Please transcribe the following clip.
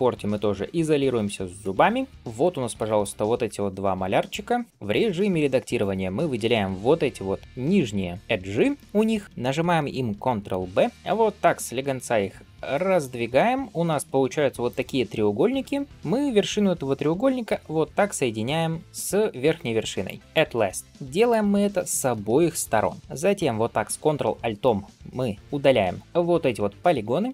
порте мы тоже изолируемся с зубами. Вот у нас, пожалуйста, вот эти вот два малярчика. В режиме редактирования мы выделяем вот эти вот нижние эджи у них. Нажимаем им Ctrl-B. Вот так слегонца их раздвигаем. У нас получаются вот такие треугольники. Мы вершину этого треугольника вот так соединяем с верхней вершиной. At last. Делаем мы это с обоих сторон. Затем вот так с Ctrl-Alt мы удаляем вот эти вот полигоны.